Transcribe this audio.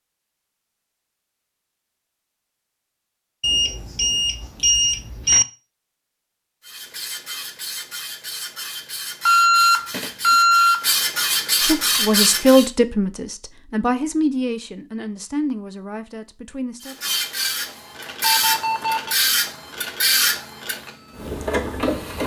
Fuchs was a skilled diplomatist, and by his mediation an understanding was arrived at between the steps.